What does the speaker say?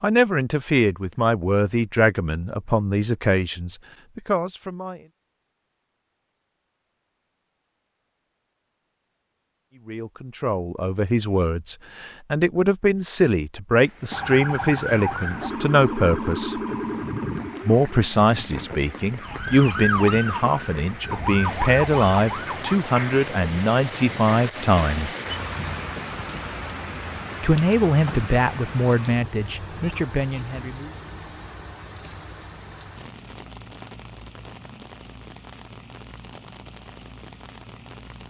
I never interfered with my worthy dragoman upon these occasions, because from my real control over his words, and it would have been silly to break the stream of his eloquence to no purpose. More precisely speaking, you have been within half an inch of being pared alive 295 times. To enable him to bat with more advantage, Mr. Benyon had removed